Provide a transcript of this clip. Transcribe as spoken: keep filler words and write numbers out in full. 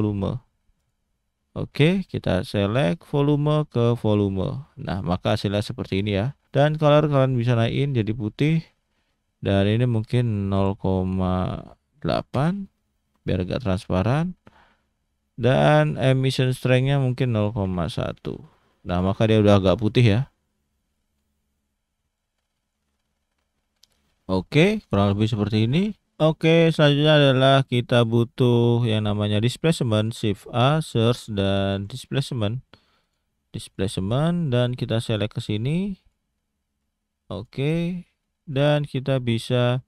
volume. Oke, kita select volume ke volume. Nah, maka hasilnya seperti ini ya. Dan color kalian bisa naikin jadi putih. Dan ini mungkin nol koma delapan biar agak transparan. Dan emission strength-nya mungkin nol koma satu. Nah, maka dia udah agak putih ya. Oke, kurang lebih seperti ini. Oke, selanjutnya adalah kita butuh yang namanya displacement, shift A, search dan displacement. Displacement dan kita select ke sini. Oke, dan kita bisa